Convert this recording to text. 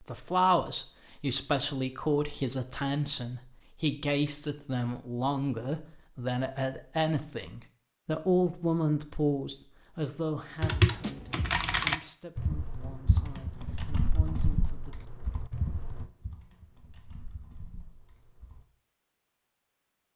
the flowers especially caught his attention. He gazed at them longer than at anything. The old woman paused, as though hesitating, and stepped on one side and pointing to the